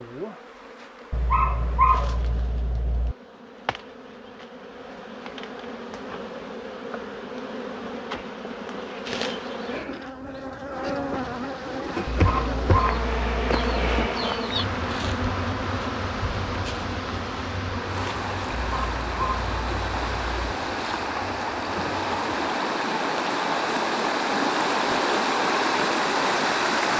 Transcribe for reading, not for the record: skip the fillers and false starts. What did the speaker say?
Ruhe.